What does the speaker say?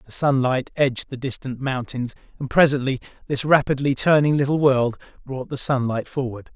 The sunlight edged the distant mountains, and presently this rapidly turning little world brought the sunlight forward.